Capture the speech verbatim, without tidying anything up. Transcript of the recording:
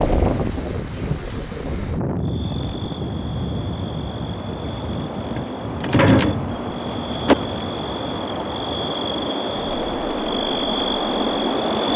(no speech)